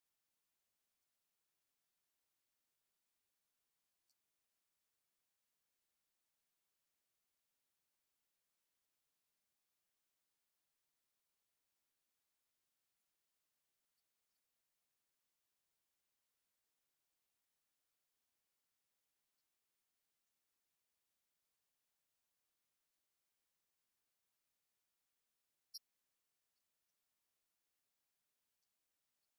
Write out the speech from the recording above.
(no speech)